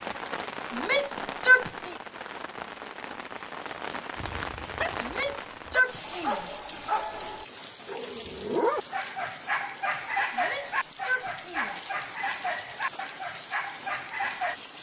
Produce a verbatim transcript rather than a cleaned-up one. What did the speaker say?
Mister P. Mister P.